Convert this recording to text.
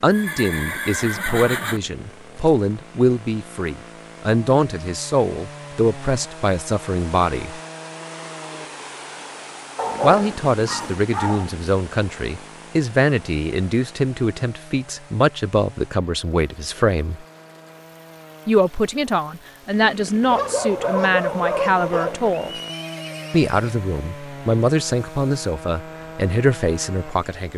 Undimmed is his poetic vision. Poland will be free. Undaunted his soul, though oppressed by a suffering body. While he taught us the rigadoons of his own country, his vanity induced him to attempt feats much above the cumbersome weight of his frame. You are putting it on, and that does not suit a man of my caliber at all. Me out of the room, my mother sank upon the sofa and hid her face in her pocket handkerchief.